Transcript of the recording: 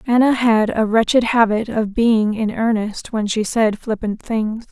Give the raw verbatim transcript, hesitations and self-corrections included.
Anna had a wretched habit of being in earnest when she said flippant things.